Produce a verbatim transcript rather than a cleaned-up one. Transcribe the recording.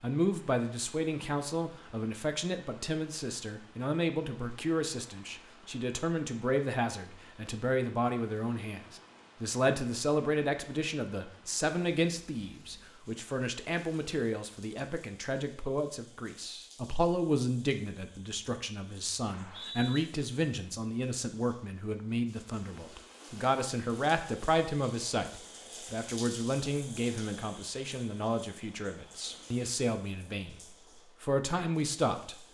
Unmoved by the dissuading counsel of an affectionate but timid sister, and unable to procure assistance, she determined to brave the hazard and to bury the body with her own hands. This led to the celebrated expedition of the Seven Against Thebes, which furnished ample materials for the epic and tragic poets of Greece. Apollo was indignant at the destruction of his son, and wreaked his vengeance on the innocent workmen who had made the thunderbolt. The goddess in her wrath deprived him of his sight, but afterwards relenting, gave him in compensation the knowledge of future events. He assailed me in vain. For a time we stopped,